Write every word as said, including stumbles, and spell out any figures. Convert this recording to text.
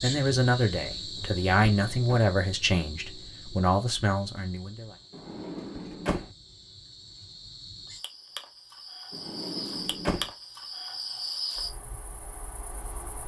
Then there is another day. To the eye nothing whatever has changed, when all the smells are new and delightful.